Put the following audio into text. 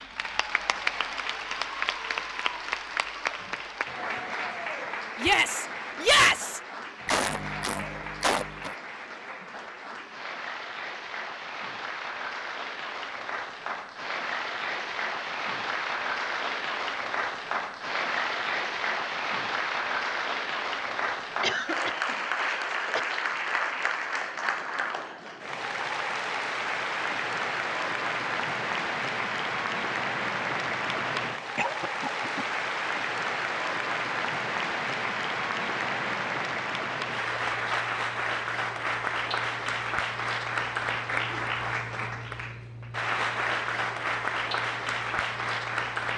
Yes! Yes!